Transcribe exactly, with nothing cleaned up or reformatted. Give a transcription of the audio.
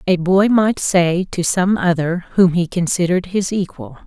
a boy might say to some other whom he considered his equal.